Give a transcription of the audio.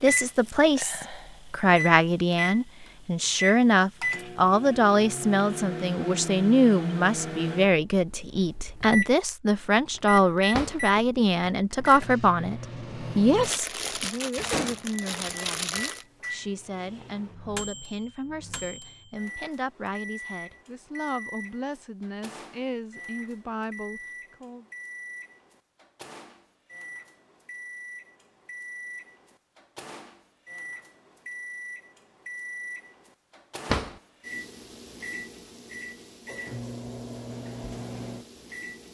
This is the place!" cried Raggedy Ann, and sure enough, all the dollies smelled something which they knew must be very good to eat. At this, the French doll ran to Raggedy Ann and took off her bonnet. "Yes, there is a rip in your head, Raggedy," she said, and pulled a pin from her skirt and pinned up Raggedy's head. "This love or blessedness is, in the Bible, called..."